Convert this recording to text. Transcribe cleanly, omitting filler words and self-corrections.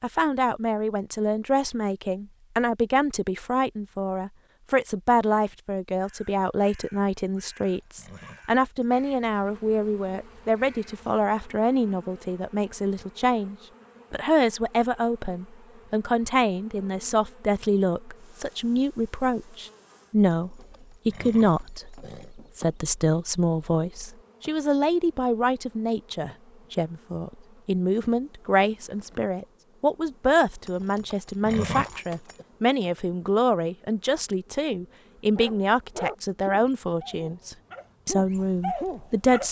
I found out Mary went to learn dressmaking, and I began to be frightened for her, for it's a bad life for a girl to be out late at night in the streets, and after many an hour of weary work they're ready to follow after any novelty that makes a little change. But hers were ever open, and contained in their soft deathly look such mute reproach. No, he could not, said the still small voice. She was a lady by right of nature, Jem thought, in movement, grace, and spirit. What was birth to a Manchester manufacturer, many of whom glory, and justly too, in being the architects of their own fortunes? His own room, the dead